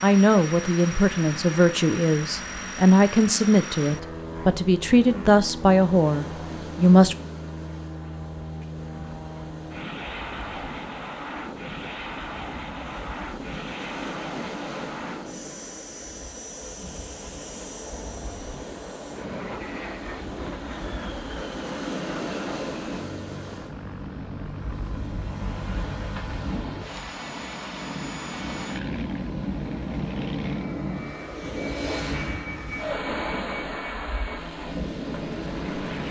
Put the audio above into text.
I know what the impertinence of virtue is, and I can submit to it, but to be treated thus by a whore, you must